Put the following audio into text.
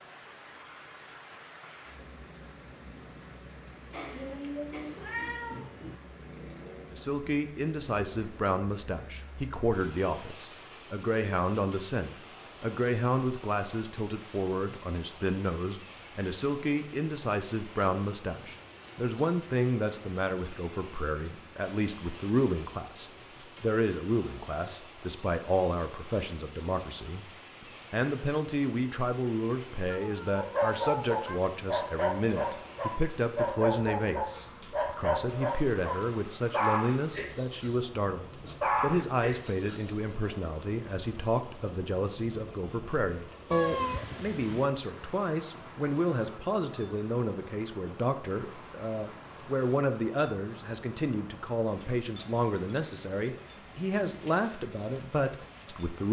A silky, indecisive brown mustache, he quartered the office. A greyhound on the scent. A greyhound with glasses tilted forward on his thin nose, and a silky, indecisive brown mustache. There's one thing that's the matter with Gopher Prairie, at least with the ruling class. There is a ruling class, despite all our professions of democracy. And the penalty we tribal rulers pay is that our subjects watch us every minute. He picked up the cloisonné vase. Across it he peered at her with such loneliness that she was startled. But his eyes faded into impersonality as he talked of the jealousies of Gopher Prairie. Oh, maybe once or twice, when Will has positively known of a case where where one of the others has continued to call on patients longer than necessary, he has laughed about it, but with the